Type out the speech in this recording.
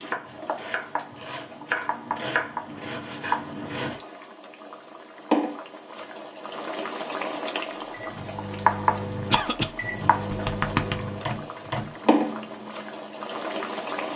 (no speech)